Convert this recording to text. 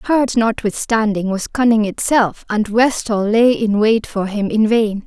Herd notwithstanding was cunning itself, and Westall lay in wait for him in vain.